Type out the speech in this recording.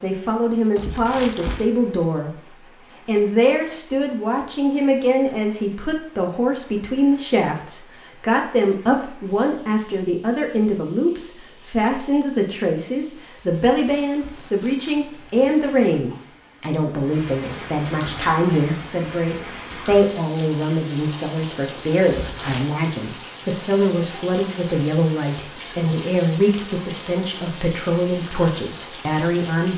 They followed him as far as the stable door, and there stood watching him again as he put the horse between the shafts, got them up one after the other into the loops, fastened the traces, the belly band, the breeching, and the reins. "I don't believe they will spend much time here," said Bray. "They only rummage in cellars for spirits, I imagine." The cellar was flooded with a yellow light, and the air reeked with the stench of petroleum torches. Battery-armed